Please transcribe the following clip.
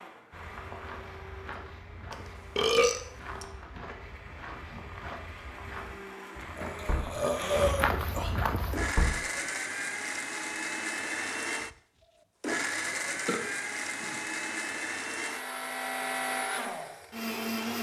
(no speech)